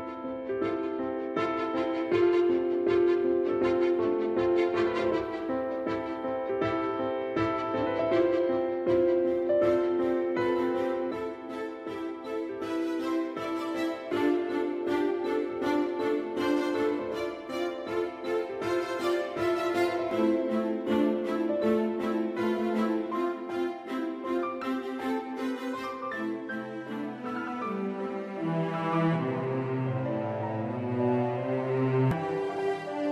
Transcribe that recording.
(no speech)